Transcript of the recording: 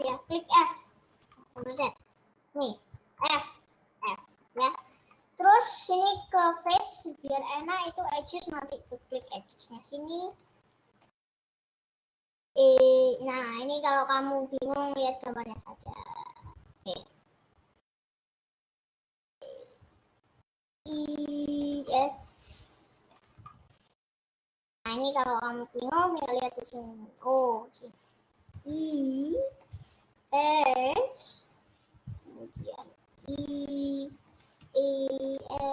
ya, klik F. Nih, F ya. Terus sini ke face biar enak, itu edges nanti klik edgesnya sini. Nah ini kalau kamu bingung lihat gambarnya saja. Oke. Yes. Nah ini kalau kamu bingung tinggal lihat di sini. Oh sini. S kemudian